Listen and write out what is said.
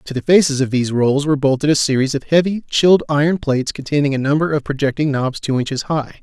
To the faces of these rolls were bolted a series of heavy, chilled iron plates containing a number of projecting knobs 2 inches high.